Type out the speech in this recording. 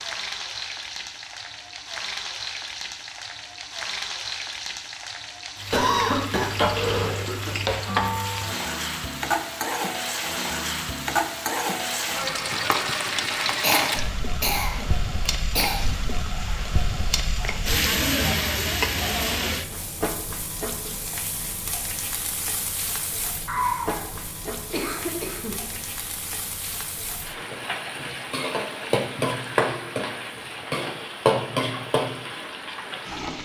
(no speech)